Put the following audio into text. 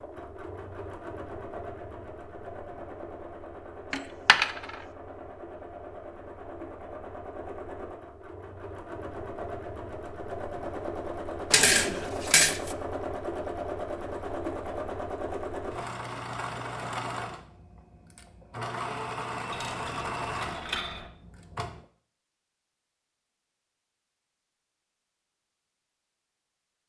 (no speech)